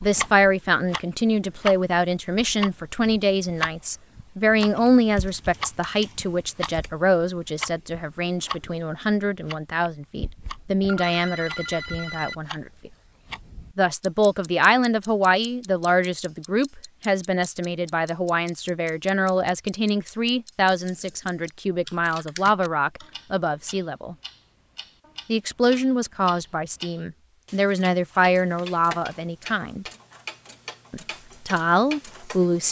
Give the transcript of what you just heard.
This fiery fountain continued to play without intermission for 20 days and nights, varying only as respects the height to which the jet arose, which is said to have ranged between 100 and 1,000 feet, the mean diameter of the jet being about 100 feet. Thus, the bulk of the island of Hawaii, the largest of the group, has been estimated by the Hawaiian Surveyor General as containing 3,600 cubic miles of lava rock above sea level. The explosion was caused by steam. There was neither fire nor lava of any kind. Taal, Ulu